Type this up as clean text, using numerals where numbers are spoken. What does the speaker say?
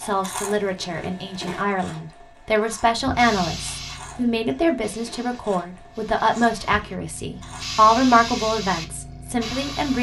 themselves to literature in ancient Ireland. There were special annalists who made it their business to record, with the utmost accuracy, all remarkable events, simply and briefly